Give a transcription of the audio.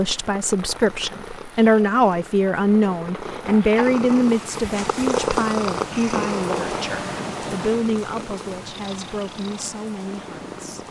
by subscription, and are now, I fear, unknown, and buried in the midst of that huge pile of futile literature, the building up of which has broken so many hearts.